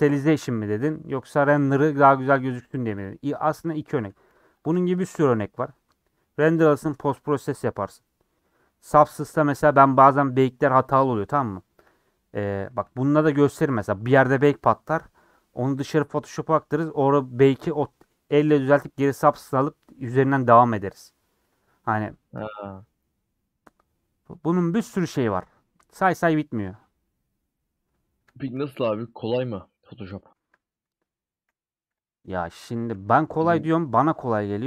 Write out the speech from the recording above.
pixelization mi dedin yoksa render'ı daha güzel gözüksün diye mi dedin? Aslında iki örnek. Bunun gibi bir sürü örnek var. Render alırsın, post process yaparsın. Substys'ta mesela ben bazen bake'ler hatalı oluyor, tamam mı? Bak bununla da göstereyim mesela. Bir yerde bake patlar. Onu dışarı Photoshop'a aktarırız. Orada bake'i elle düzeltip geri Substys'a alıp üzerinden devam ederiz. Hani bunun bir sürü şeyi var. Say bitmiyor. Peki nasıl abi? Kolay mı Photoshop? Ya şimdi ben kolay diyorum, bana kolay geliyor.